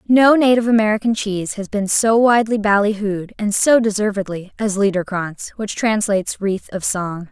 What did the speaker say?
No Native American cheese has been so widely ballyhooed, and so deservedly, as Liederkranz, which translates wreath of song.